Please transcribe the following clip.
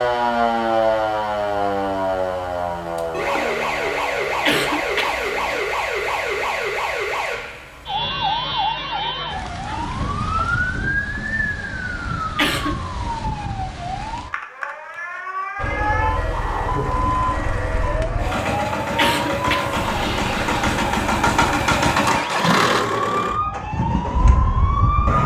(no speech)